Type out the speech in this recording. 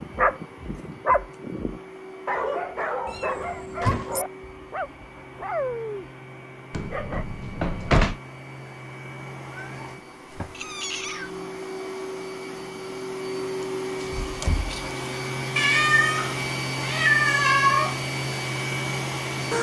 (no speech)